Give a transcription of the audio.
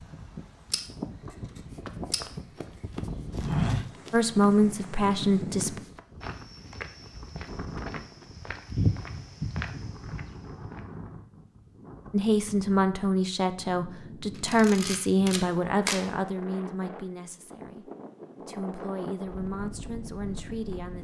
First moments of passionate despair. And hastened to Montoni's chateau, determined to see him by whatever other means might be necessary, to employ either remonstrance or entreaty on this